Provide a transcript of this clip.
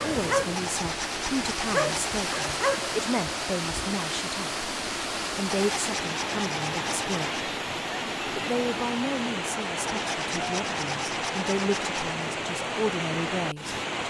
Always when he said 2 to pound spoken, it meant they must mash it up. And Dave seconded humbly in that spirit. But they were by no means so respectful to the other boys, and they looked upon as just ordinary braves.